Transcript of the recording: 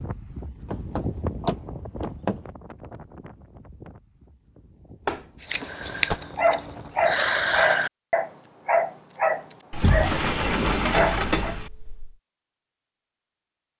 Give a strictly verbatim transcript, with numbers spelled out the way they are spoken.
(no speech)